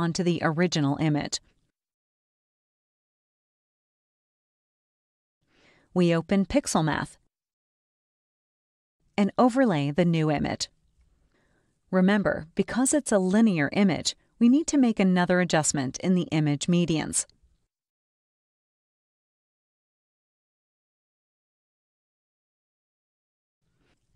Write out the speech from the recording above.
onto the original image. We open Pixelmath and overlay the new image. Remember, because it's a linear image, we need to make another adjustment in the image medians.